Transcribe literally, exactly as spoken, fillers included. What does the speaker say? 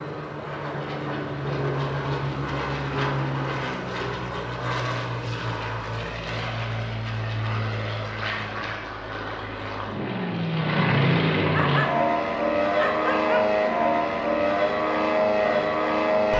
(no speech)